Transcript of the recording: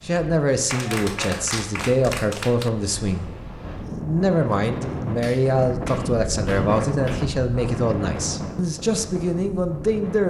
She had never seen Chet since the day of her fall from the swing. Never mind, Mary, I'll talk to Alexander about it and he shall make it all nice. It's just beginning on Dame Durden.